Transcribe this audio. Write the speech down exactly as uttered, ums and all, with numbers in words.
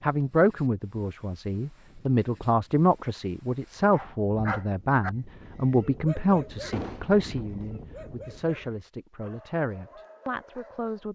Having broken with the bourgeoisie, the middle-class democracy would itself fall under their ban and would be compelled to seek closer union with the socialistic proletariat. Flats were closed with